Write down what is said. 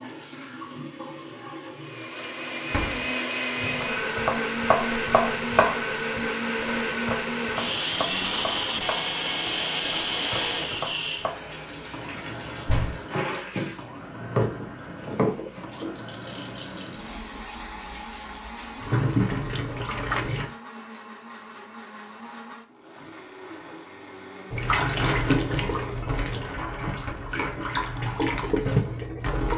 (no speech)